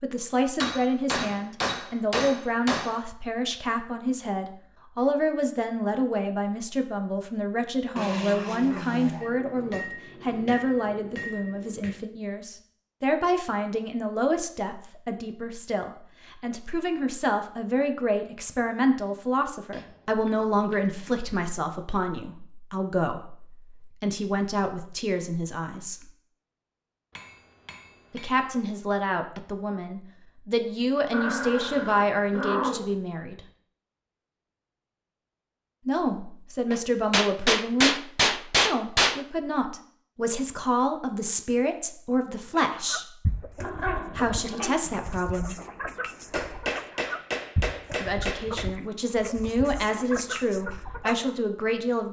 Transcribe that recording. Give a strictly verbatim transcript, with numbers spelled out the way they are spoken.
With the slice of bread in his hand and the little brown cloth parish cap on his head, Oliver was then led away by Mister Bumble from the wretched home where one kind word or look had never lighted the gloom of his infant years, thereby finding in the lowest depth a deeper still, and proving herself a very great experimental philosopher. "I will no longer inflict myself upon you. I'll go." And he went out with tears in his eyes. The captain has let out at the woman that you and Eustacia Vi are engaged to be married. "No," said Mister Bumble approvingly. "No, you could not." Was his call of the spirit or of the flesh? How should he test that problem? Of education, which is as new as it is true, I shall do a great deal of